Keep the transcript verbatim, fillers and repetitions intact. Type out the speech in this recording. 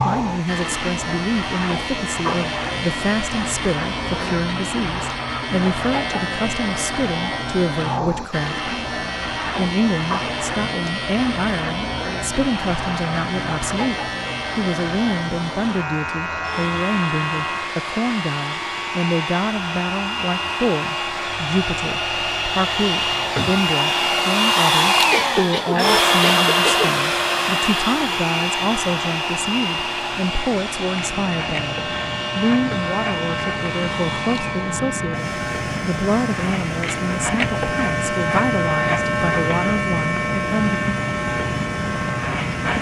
finally has expressed belief in the efficacy of the fasting spittle for curing disease, and referred to the custom of spitting to avert witchcraft. In England, Scotland, and Ireland, spitting customs are not yet obsolete. He was a wind and thunder deity, a rainbringer, a corn god, and a god of battle like Thor, Jupiter, Parku, Indra, and others who were all seen in the sky. The Teutonic gods also drank this mead, and poets were inspired by it. Moon and water worship were therefore closely associated. The blood of animals and the sap of plants were vitalized by the water of life and honey.